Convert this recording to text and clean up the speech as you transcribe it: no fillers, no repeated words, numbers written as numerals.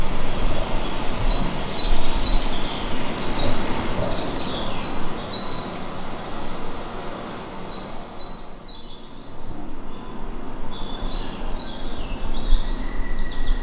(no speech)